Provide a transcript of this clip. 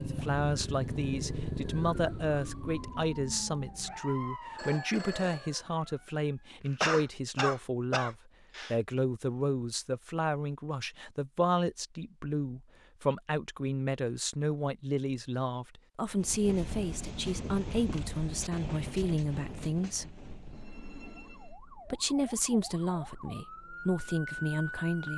Flowers like these did Mother Earth great Ida's summits strew, when Jupiter, his heart of flame, enjoyed his lawful love. There glow the rose, the flowering rush, the violet's deep blue. From out green meadows snow-white lilies laughed. Often see in her face that she's unable to understand my feeling about things. But she never seems to laugh at me, nor think of me unkindly.